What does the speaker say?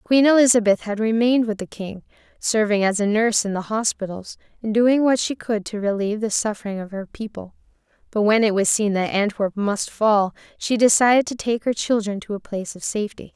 Queen Elizabeth had remained with the king, serving as a nurse in the hospitals and doing what she could to relieve the suffering of her people. But when it was seen that Antwerp must fall, she decided to take her children to a place of safety.